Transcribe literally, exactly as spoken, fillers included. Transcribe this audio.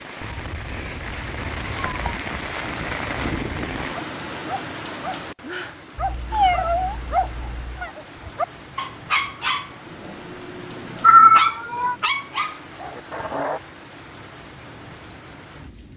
(no speech)